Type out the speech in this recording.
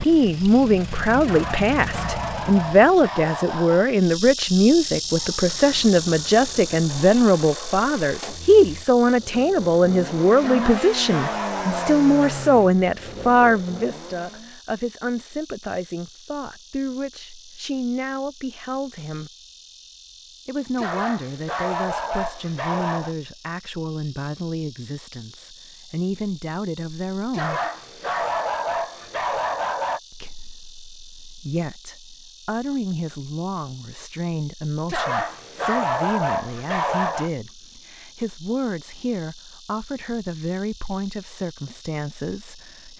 he moving proudly past, enveloped as it were in the rich music with the procession of majestic and venerable fathers, he so unattainable in his worldly position, and still more so in that far vista of his unsympathizing thought through which she now beheld him. It was no wonder that they thus questioned one another's actual and bodily existence, and even doubted of their own. Yet, uttering his long restrained emotion so vehemently as he did, his words here offered her the very point of circumstances